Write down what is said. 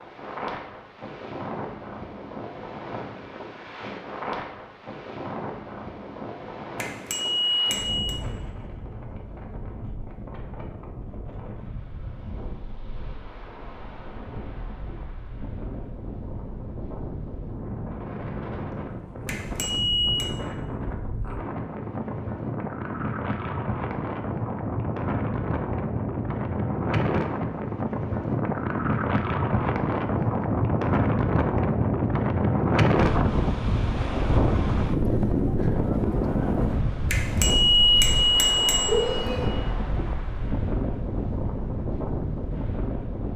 (no speech)